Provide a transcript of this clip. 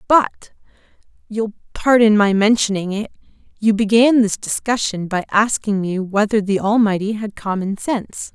But, you'll pardon my mentioning it, you began this discussion by asking me whether the Almighty had common sense.